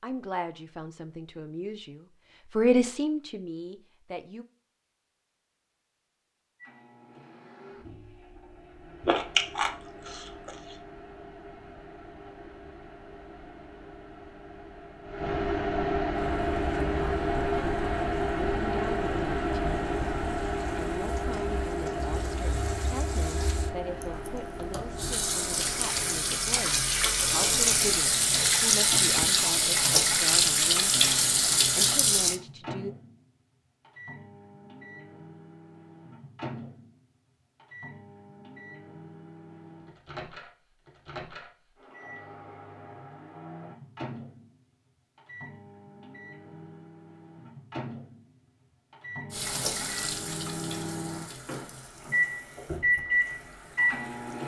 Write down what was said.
I'm glad you found something to amuse you, for it has seemed to me that you...